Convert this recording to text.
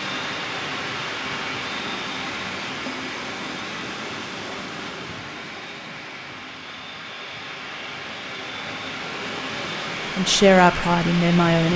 And share our pride in their Maione.